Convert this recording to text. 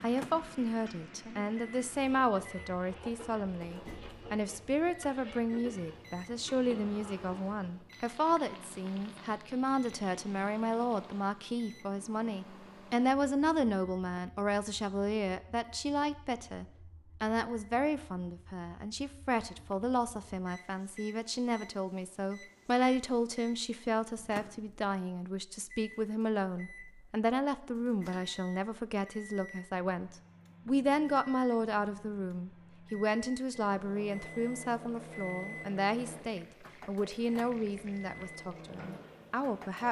I have often heard it, and at the same hour, said Dorothy solemnly. And if spirits ever bring music, that is surely the music of one. Her father, it seems, had commanded her to marry my lord, the Marquis, for his money. And there was another nobleman, or else a chevalier, that she liked better, and that was very fond of her, and she fretted for the loss of him, I fancy, but she never told me so. My lady told him she felt herself to be dying and wished to speak with him alone. And then I left the room, but I shall never forget his look as I went. We then got my lord out of the room. He went into his library and threw himself on the floor, and there he stayed, and would hear no reason that was talked to him. Or perhaps